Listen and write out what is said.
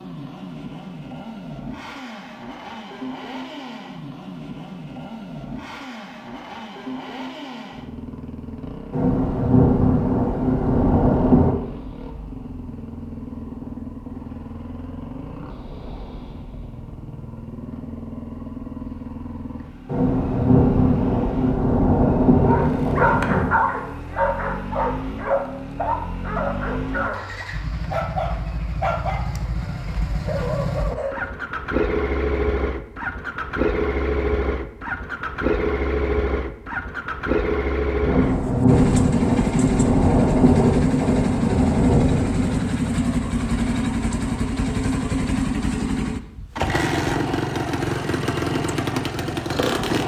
(no speech)